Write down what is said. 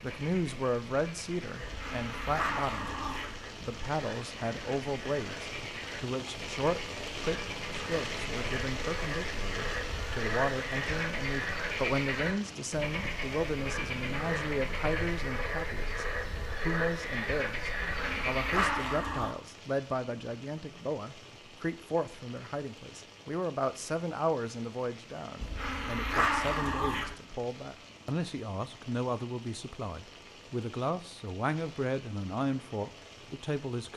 The canoes were of red cedar and flat-bottomed. The paddles had oval blades, to which short, quick strokes were given perpendicularly to the water entering and leaving. But when the rains descend, the wilderness is a menagerie of tigers and tapirs, pumas and bears, while a host of reptiles, led by the gigantic boa, creep forth from their hiding place. We were about 7 hours in the voyage down, and it took 7 days to pull back. Unless he asked, no other will be supplied. With a glass, a wang of bread, and an iron fork, the table is